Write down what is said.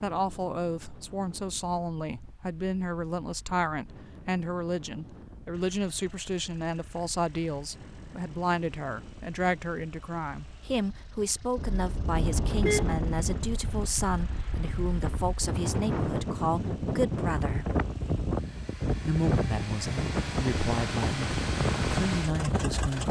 That awful oath, sworn so solemnly, had been her relentless tyrant, and her religion, a religion of superstition and of false ideals, had blinded her and dragged her into crime. Him who is spoken of by his kinsmen as a dutiful son, and whom the folks of his neighborhood call good brother. "A moment, mademoiselle," replied Martin. "Friend and I have just gone